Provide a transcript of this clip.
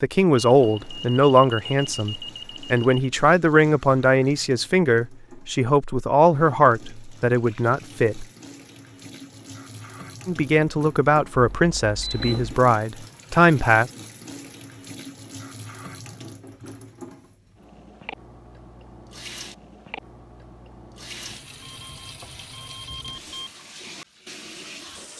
The king was old and no longer handsome, and when he tried the ring upon Dionysia's finger, she hoped with all her heart that it would not fit. He began to look about for a princess to be his bride. Time passed.